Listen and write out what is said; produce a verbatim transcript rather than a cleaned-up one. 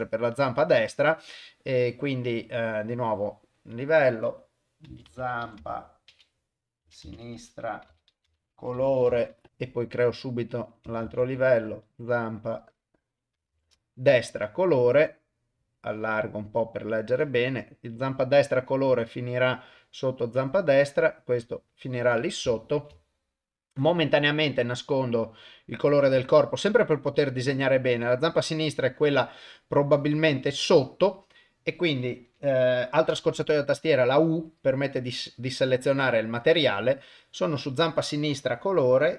per la zampa destra, e quindi eh, di nuovo livello di zampa sinistra, colore, e poi creo subito l'altro livello, zampa destra, colore, allargo un po' per leggere bene, il zampa destra colore finirà sotto zampa destra, questo finirà lì sotto. Momentaneamente nascondo il colore del corpo, sempre per poter disegnare bene. La zampa sinistra è quella probabilmente sotto, e quindi eh, altra scorciatoia da tastiera, la U, permette di, di selezionare il materiale. Sono su zampa sinistra colore,